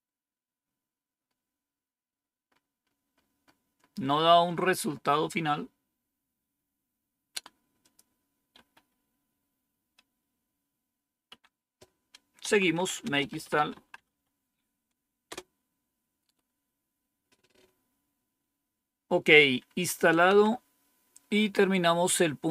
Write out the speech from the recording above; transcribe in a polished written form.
No da un resultado final. Seguimos, make install. Ok, instalado y terminamos el punto.